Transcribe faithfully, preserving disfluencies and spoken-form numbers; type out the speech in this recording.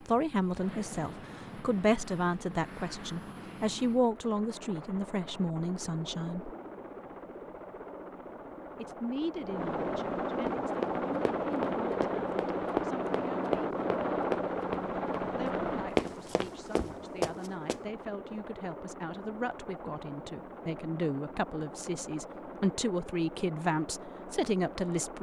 Laurie Hamilton herself could best have answered that question as she walked along the street in the fresh morning sunshine. It's needed in our church, and it's the only thing in the town. Something only. They all liked your speech so much the other night, they felt you could help us out of the rut we've got into. They can do, a couple of sissies and two or three kid vamps setting up to lisp